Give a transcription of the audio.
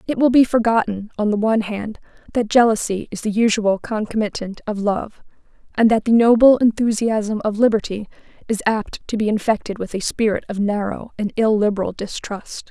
It will be forgotten, on the one hand, that jealousy is the usual concomitant of love, and that the noble enthusiasm of liberty is apt to be infected with a spirit of narrow and illiberal distrust.